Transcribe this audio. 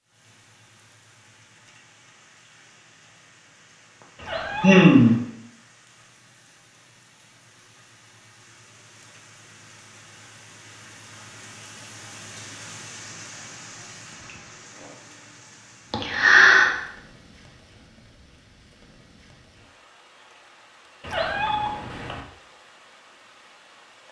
(no speech)